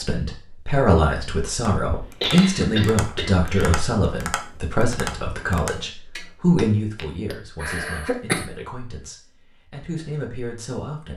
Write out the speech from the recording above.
husband, paralyzed with sorrow, instantly wrote to Dr. O'Sullivan, the president of the college, who in youthful years was his most intimate acquaintance, and whose name appeared so often